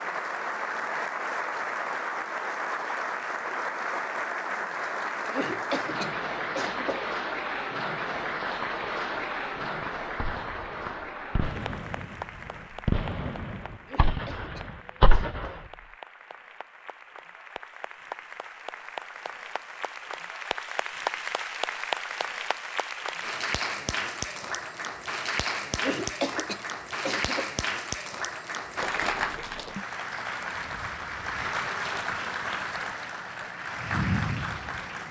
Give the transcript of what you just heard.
(no speech)